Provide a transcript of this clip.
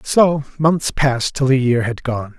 So months passed till a year had gone.